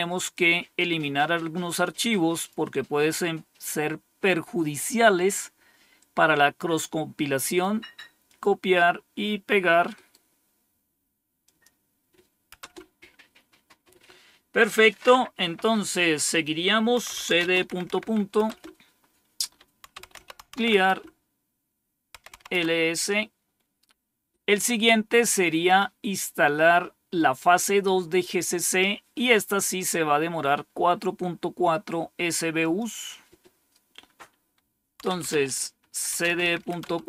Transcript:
tenemos que eliminar algunos archivos porque pueden ser perjudiciales para la cross-compilación. Copiar y pegar. Perfecto, entonces seguiríamos cd ... clear ls. El siguiente sería instalar la fase 2 de GCC y esta sí se va a demorar 4.4 SBUs. Entonces cd